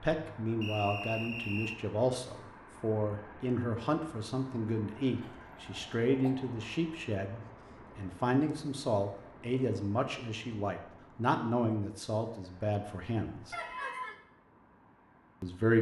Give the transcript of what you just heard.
Peck, meanwhile, got into mischief also, for in her hunt for something good to eat, she strayed into the sheep shed and, finding some salt, ate as much as she liked, not knowing that salt is bad for hens. It was very